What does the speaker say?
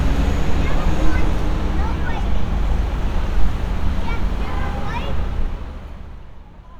(no speech)